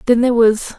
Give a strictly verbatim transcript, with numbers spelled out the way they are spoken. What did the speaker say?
Then there was